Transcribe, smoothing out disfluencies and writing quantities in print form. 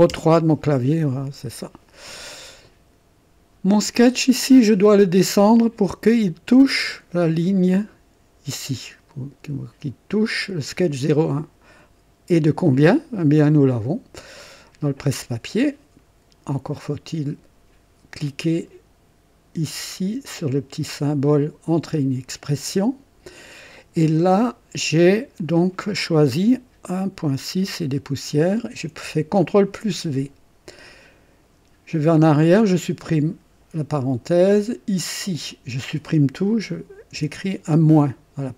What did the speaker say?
3 de mon clavier, voilà, c'est ça. Mon sketch ici, je dois le descendre pour qu'il touche la ligne ici, pour qu'il touche le sketch 01. Et de combien? Eh bien, nous l'avons dans le presse-papier. Encore faut-il cliquer ici sur le petit symbole « Entrer une expression ». Et là, j'ai donc choisi 1.6 et des poussières. Je fais CTRL+V. Je vais en arrière, je supprime la parenthèse. Ici, je supprime tout, j'écris un moins. Voilà,